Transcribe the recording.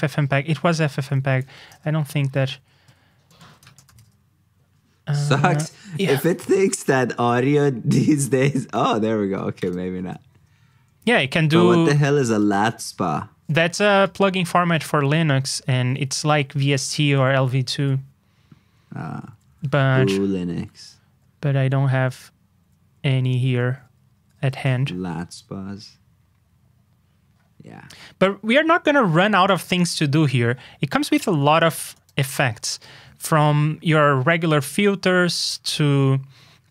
FFmpeg. It was FFmpeg. I don't think that... Sucks. Yeah. If it thinks that audio these days... Oh, there we go. Okay, maybe not. Yeah, it can do... But what the hell is a LATSPA? That's a plugin format for Linux, and it's like VST or LV2. But Linux. But I don't have any here at hand. LATSPAs. Yeah. But we are not going to run out of things to do here. It comes with a lot of effects, from your regular filters to